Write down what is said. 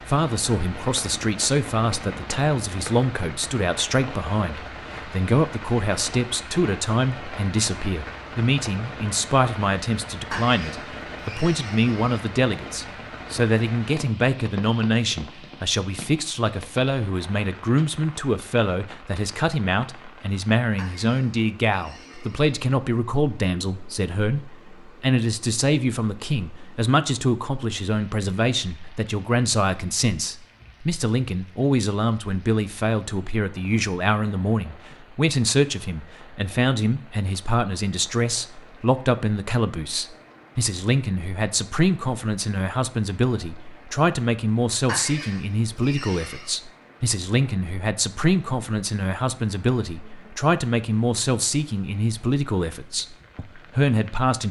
Father saw him cross the street so fast that the tails of his long coat stood out straight behind, then go up the courthouse steps 2 at a time and disappear. The meeting, in spite of my attempts to decline it, appointed me one of the delegates, so that in getting Baker the nomination, I shall be fixed like a fellow who has made a groomsman to a fellow that has cut him out and is marrying his own dear gal. The pledge cannot be recalled, damsel, said Herne, and it is to save you from the king, as much as to accomplish his own preservation, that your grandsire consents. Mr. Lincoln, always alarmed when Billy failed to appear at the usual hour in the morning, went in search of him, and found him and his partners in distress, locked up in the calaboose. Mrs. Lincoln, who had supreme confidence in her husband's ability, tried to make him more self-seeking in his political efforts. Mrs. Lincoln, who had supreme confidence in her husband's ability, tried to make him more self-seeking in his political efforts. Herne had passed